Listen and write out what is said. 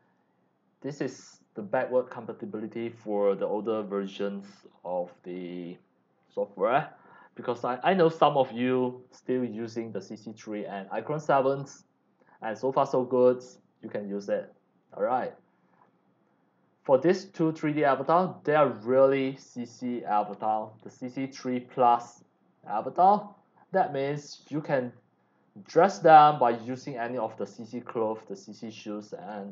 This is the backward compatibility for the older versions of the software, because I know some of you still using the CC3 and Icron 7s, and so far so good, you can use it. Alright. For these two 3D avatars, they are really CC avatar, the CC3 Plus avatar. That means you can dress them by using any of the CC clothes, the CC shoes, and